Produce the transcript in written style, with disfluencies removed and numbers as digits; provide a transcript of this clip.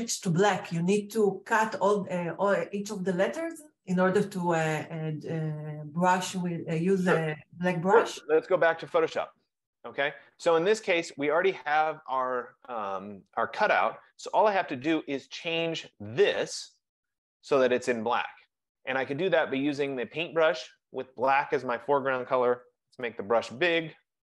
switch to black, you need to cut each of the letters in order to brush use a black brush? Let's go back to Photoshop. Okay, so in this case, we already have our cutout. So all I have to do is change this so that it's in black. And I can do that by using the paintbrush with black as my foreground color. Let's make the brush big.